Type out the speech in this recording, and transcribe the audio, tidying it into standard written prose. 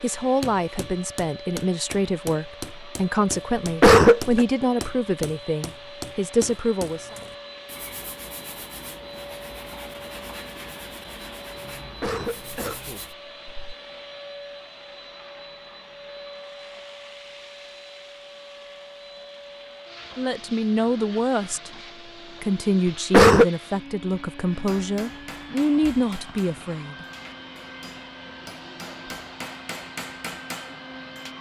His whole life had been spent in administrative work, and consequently, when he did not approve of anything, his disapproval was "Let me know the worst," continued she with an affected look of composure. "You need not be afraid."